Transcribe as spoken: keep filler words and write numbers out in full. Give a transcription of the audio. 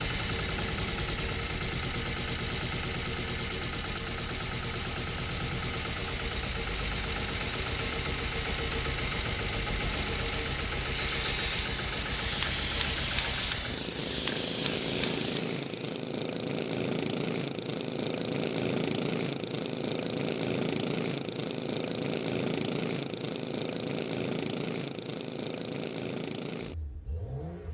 (no speech)